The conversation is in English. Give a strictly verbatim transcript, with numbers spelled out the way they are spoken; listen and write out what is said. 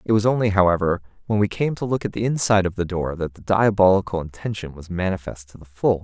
It was only, however, when we came to look at the inside of the door that the diabolical intention was manifest to the full.